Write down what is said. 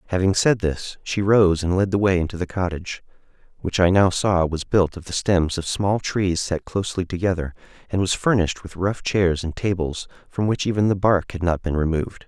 Having said this, she rose and led the way into the cottage, which I now saw was built of the stems of small trees set closely together, and was furnished with rough chairs and tables from which even the bark had not been removed.